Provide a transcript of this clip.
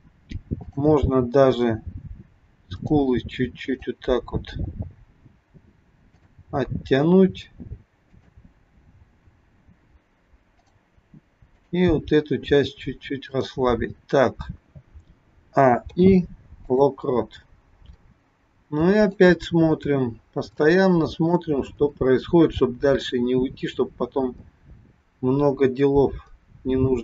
Можно даже скулы чуть-чуть вот так вот оттянуть. И вот эту часть чуть-чуть расслабить. Так. И локрот. Ну и опять смотрим. Постоянно смотрим, что происходит, чтобы дальше не уйти, чтобы потом много делов не нужно.